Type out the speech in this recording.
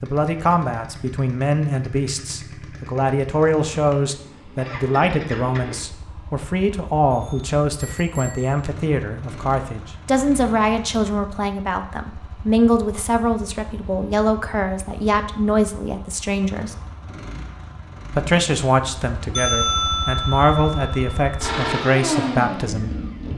The bloody combats between men and beasts, the gladiatorial shows that delighted the Romans, were free to all who chose to frequent the amphitheater of Carthage. Dozens of ragged children were playing about them, mingled with several disreputable yellow curs that yapped noisily at the strangers. Patricius watched them together and marveled at the effects of the grace of baptism.